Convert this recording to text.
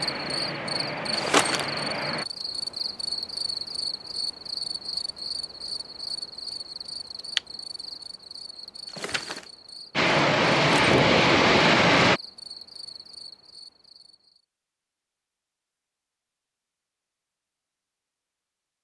(no speech)